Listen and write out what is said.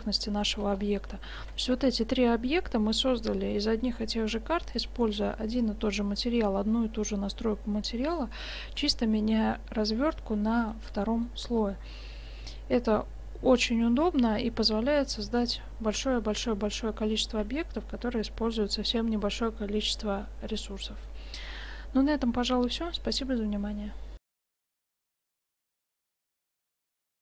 нашего объекта. То есть вот эти три объекта мы создали из одних и тех же карт, используя один и тот же материал, одну и ту же настройку материала, чисто меняя развертку на втором слое. Это очень удобно и позволяет создать большое количество объектов, которые используют совсем небольшое количество ресурсов. Ну, на этом, пожалуй, все. Спасибо за внимание.